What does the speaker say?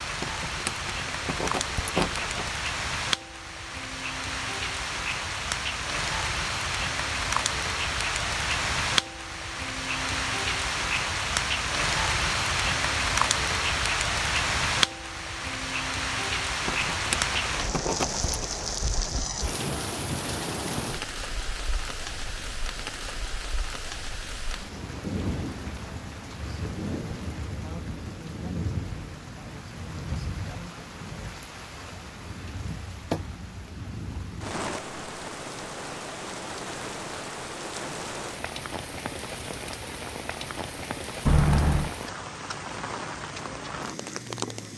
(no speech)